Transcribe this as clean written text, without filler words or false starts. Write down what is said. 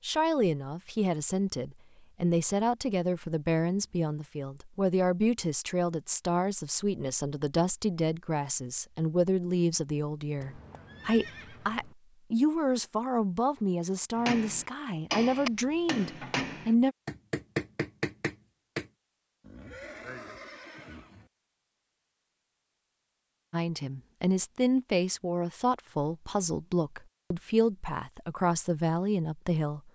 Shyly enough he had assented, and they set out together for the barrens beyond the field, where the arbutus trailed its stars of sweetness under the dusty dead grasses and withered leaves of the old year. You were as far above me as a star in the sky. I never dreamed. Behind him, and his thin face wore a thoughtful, puzzled look. Field path across the valley and up the hill.